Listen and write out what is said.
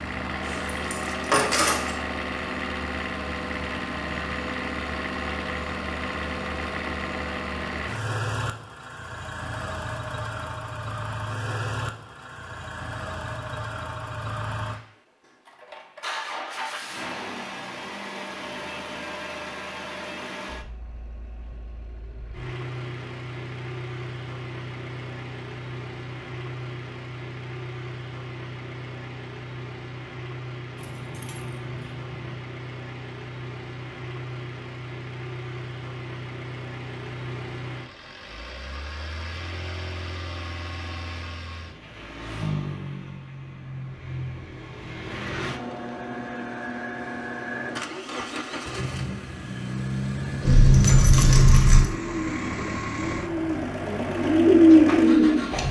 (no speech)